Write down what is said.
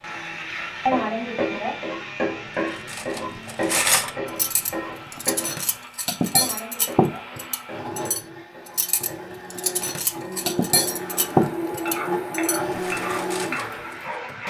(no speech)